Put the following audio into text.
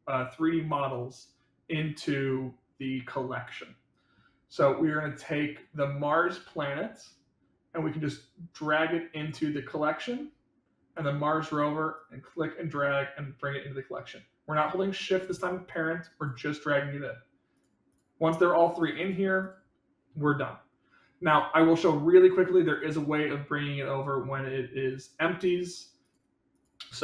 3D models into the collection. So we're going to take the Mars planets and we can just drag it into the collection and the Mars rover and click and drag and bring it into the collection. We're not holding shift this time with parent, we're just dragging it in. Once they're all three in here, we're done. Now I will show really quickly, there is a way of bringing it over when it is empties.